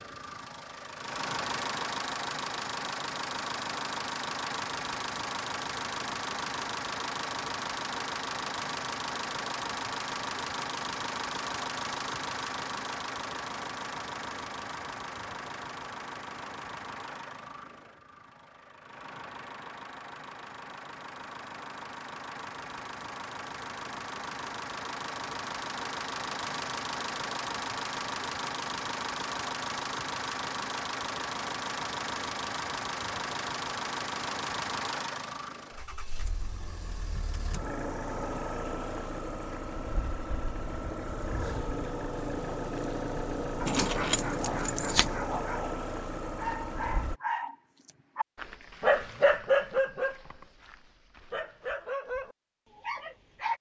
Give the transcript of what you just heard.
(no speech)